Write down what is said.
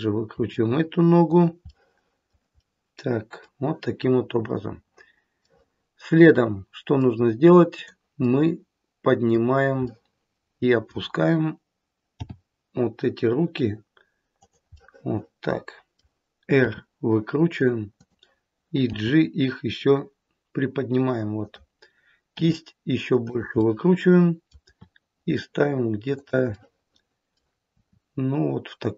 Выкручиваем эту ногу. Так, вот таким вот образом. Следом, что нужно сделать, мы поднимаем и опускаем вот эти руки. Вот так. R выкручиваем. И G их еще приподнимаем. Вот. Кисть еще больше выкручиваем. И ставим где-то, ну вот в таком.